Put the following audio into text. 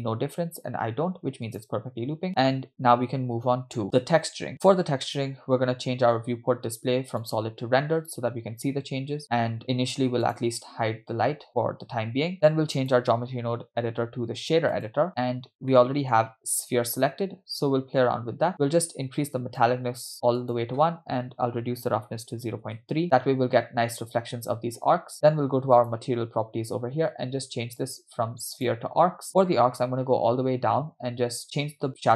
no difference, and I don't, which means it's perfectly looping. And now we can move on to the texturing. For the texturing, we're going to change our viewport display from solid to rendered so that we can see the changes, and initially we'll at least hide the light for the time being. Then we'll change our geometry node editor to the shader editor, and we already have sphere selected, so we'll play around with that. We'll just increase the metallicness all the way to 1, and I'll reduce the roughness to 0.3. That way we'll get nice reflections of these arcs. Then we'll go to our material properties over here and just change this from sphere to arcs. For the arcs, I'm going to go all the way down and just change the shadow